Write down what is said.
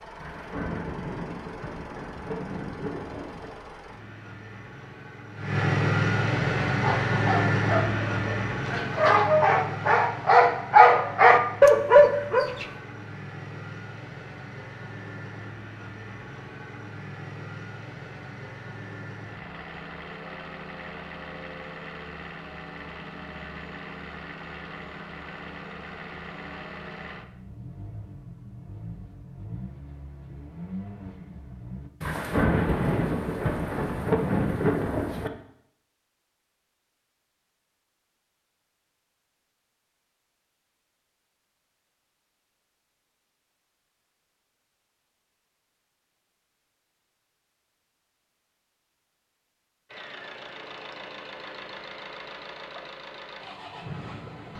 (no speech)